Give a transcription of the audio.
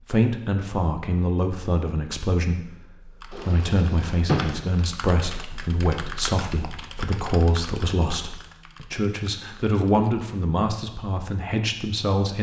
Faint and far came the low thud of an explosion. Then I turned my face against Ernest's breast and wept softly for the cause that was lost. The churches that have wandered from the Master's path and hedged themselves